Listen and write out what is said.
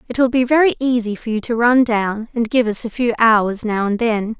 It will be very easy for you to run down and give us a few hours now and then.